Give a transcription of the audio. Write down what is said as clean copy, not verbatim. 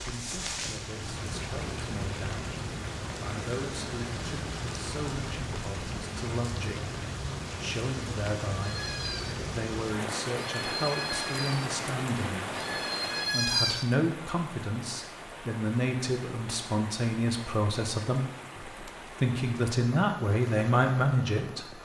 Consist of this 12 more damage by those who contributed so much importance to logic, showing thereby that they were in search of helps for understanding, and had no confidence in the native and spontaneous process of them, thinking that in that way they might manage it